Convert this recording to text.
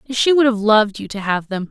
She would have loved you to have them.